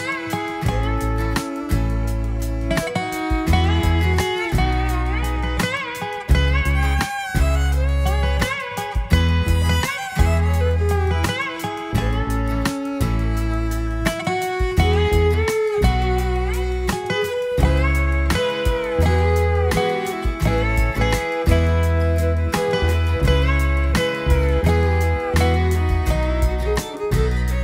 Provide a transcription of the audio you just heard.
(no speech)